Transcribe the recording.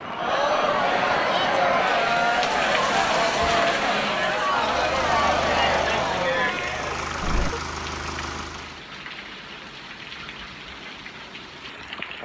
(no speech)